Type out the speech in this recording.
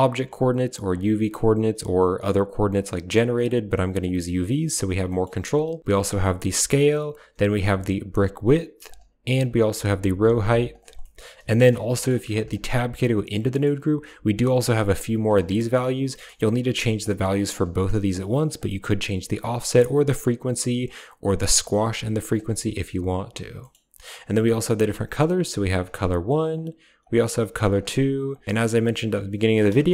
object coordinates or UV coordinates or other coordinates like generated, but I'm going to use UVs so we have more control. We also have the scale, then we have the brick width, and we also have the row height. And then also if you hit the tab key to go into the node group, we do also have a few more of these values. You'll need to change the values for both of these at once, but you could change the offset or the frequency or the squash and the frequency if you want to. And then we also have the different colors. So we have color 1, we also have color 2, and as I mentioned at the beginning of the video,